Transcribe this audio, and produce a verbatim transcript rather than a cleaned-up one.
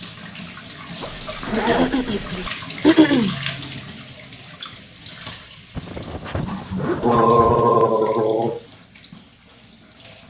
Oh.